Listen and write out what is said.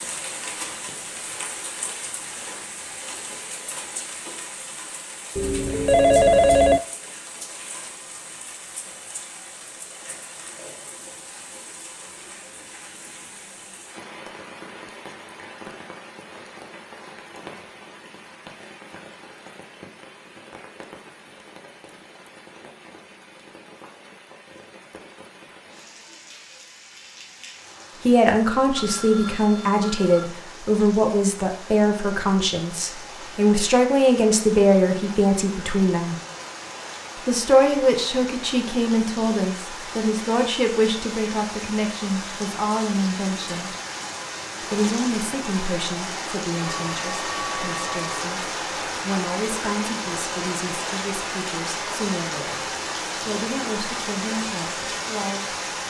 He had unconsciously become agitated over what was the air of her conscience, and was struggling against the barrier he fancied between them. The story which Shokichi came and told us, that his lordship wished to break off the connection, was all an invention. It is only a sleeping potion, said the enchantress, Miss Jason. One always finds a use for these mysterious creatures sooner or later. So I do not wish to kill him yet. Right.